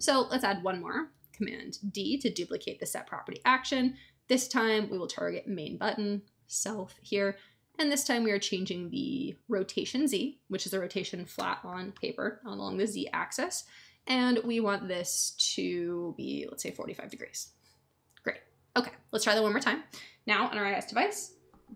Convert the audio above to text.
So let's add one more, Command D, to duplicate the set property action. This time we will target main button, self here, and this time we are changing the rotation Z, which is a rotation flat on paper along the Z axis, and we want this to be, let's say, 45 degrees. Great. Okay, let's try that one more time. Now on our iOS device,